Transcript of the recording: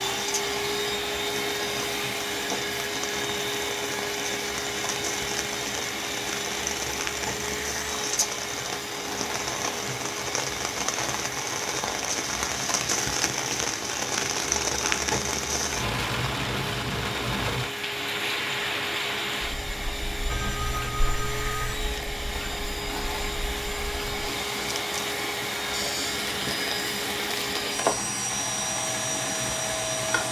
(no speech)